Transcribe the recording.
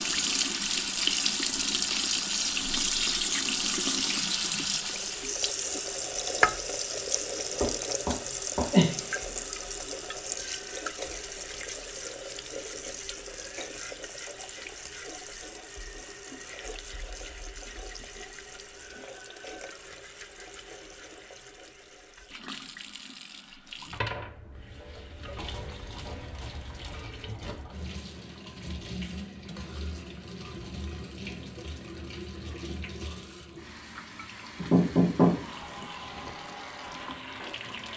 (no speech)